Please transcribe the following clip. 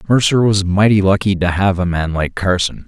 Mercer was mighty lucky to have a man like Carson.